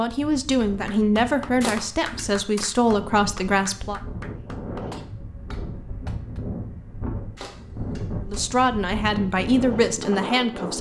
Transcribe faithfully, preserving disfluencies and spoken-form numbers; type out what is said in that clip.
what he was doing that he never heard our steps as we stole across the grass plot. Lestrade and I had him by either wrist and the handcuffs